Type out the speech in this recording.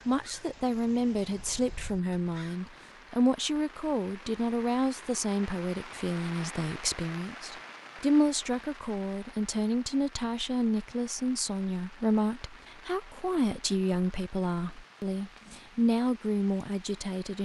Much that they remembered had slipped from her mind, and what she recalled did not arouse the same poetic feeling as they experienced. Dimmler struck a chord and, turning to Natasha, Nicholas and Sonia, remarked, "How quiet you young people are." Now grew more agitated